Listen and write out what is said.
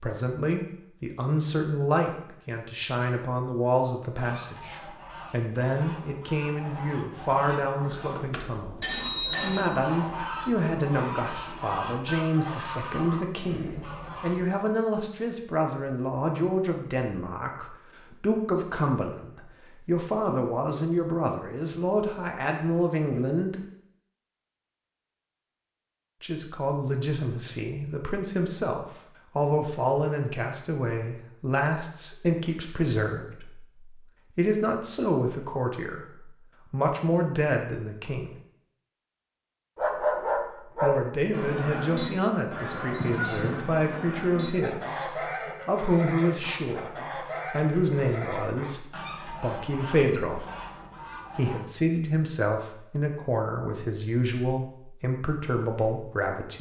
Presently, the uncertain light began to shine upon the walls of the passage, and then it came in view far down the sloping tunnel. Madam, you had an august father, James II, the king, and you have an illustrious brother-in-law, George of Denmark, Duke of Cumberland. Your father was, and your brother is, Lord High Admiral of England, which is called legitimacy. The prince himself, although fallen and cast away, lasts and keeps preserved. It is not so with the courtier, much more dead than the king. Lord David had Josiana discreetly observed by a creature of his, of whom he was sure, and whose name was Barkilphedro. He had seated himself in a corner with his usual imperturbable gravity.